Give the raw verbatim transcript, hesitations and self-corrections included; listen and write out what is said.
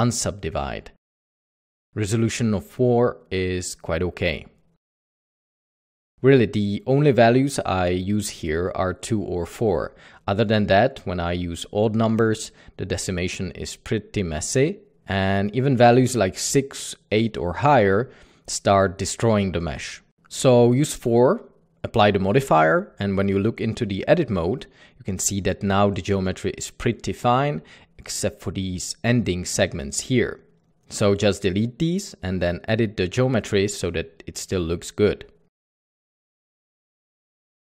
unsubdivide. Resolution of four is quite okay. Really, the only values I use here are two or four. Other than that, when I use odd numbers, the decimation is pretty messy, and even values like six, eight or higher start destroying the mesh. So use four, apply the modifier, and when you look into the edit mode, you can see that now the geometry is pretty fine, except for these ending segments here. So just delete these and then edit the geometry so that it still looks good.